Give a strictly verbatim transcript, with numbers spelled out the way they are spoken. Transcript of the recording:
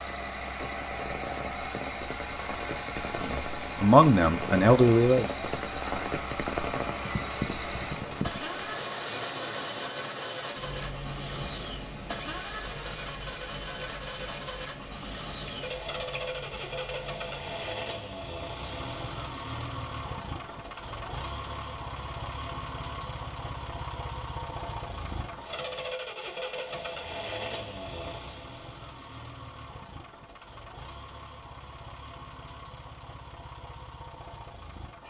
Among them, an elderly lady.